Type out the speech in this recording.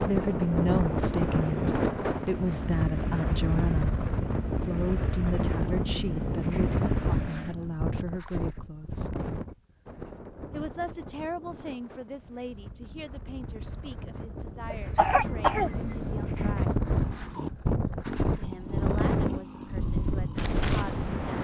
There could be no mistaking it. It was that of Aunt Joanna, clothed in the tattered sheet that Elizabeth Houghton had allowed for her grave clothes. It was thus a terrible thing for this lady to hear the painter speak of his desire to portray within his young bride. To him that Aladdin was the person who had been the cause of the death